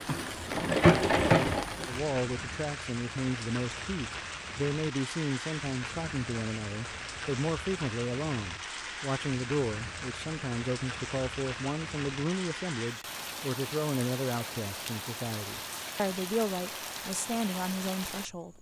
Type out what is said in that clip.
The wall which attracts and retains the most heat. They may be seen sometimes talking to one another, but more frequently alone, watching the door, which sometimes opens to call forth one from the gloomy assemblage or to throw in another outcast from society. The wheelwright was standing on his own threshold.